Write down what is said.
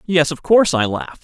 Yes, of course I laughed.